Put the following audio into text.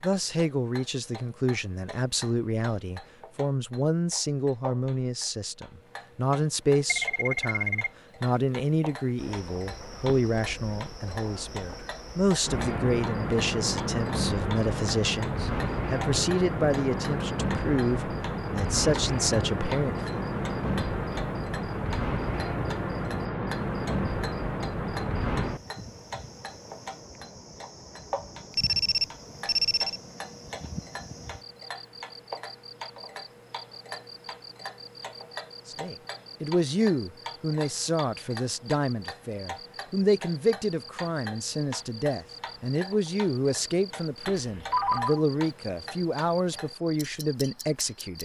Thus Hegel reaches the conclusion that absolute reality forms one single harmonious system, not in space or time, not in any degree evil, wholly rational and wholly spiritual. Most of the great ambitious attempts of metaphysicians have proceeded by the attempt to prove that such and such apparent It was you whom they sought for this diamond affair, whom they convicted of crime and sentenced to death, and it was you who escaped from the prison at Villarica a few hours before you should have been executed.